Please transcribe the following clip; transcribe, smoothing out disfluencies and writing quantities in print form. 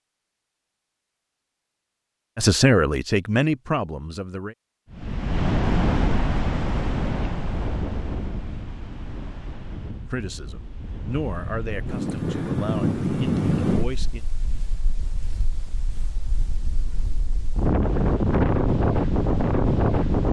necessarily take many problems of the criticism, nor are they accustomed to allowing the Indian a voice in